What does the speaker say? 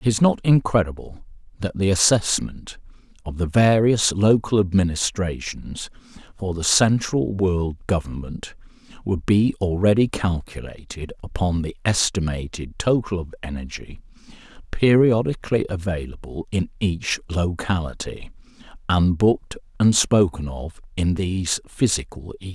It's not incredible that the assessment of the various local administrations for the central world government would be already calculated upon the estimated total of energy periodically available in each locality and booked and spoken of in these physical